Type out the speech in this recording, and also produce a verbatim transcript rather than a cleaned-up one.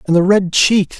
and the red cheek